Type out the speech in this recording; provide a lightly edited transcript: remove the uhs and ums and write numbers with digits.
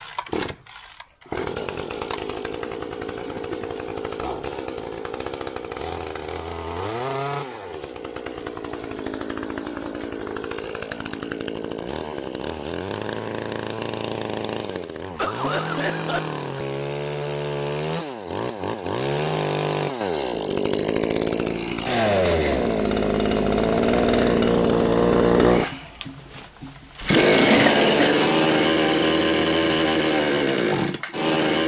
(no speech)